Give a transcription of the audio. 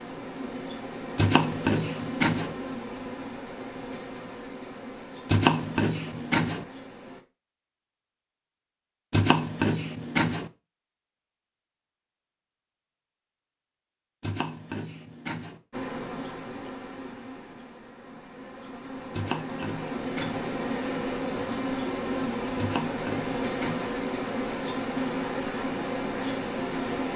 (no speech)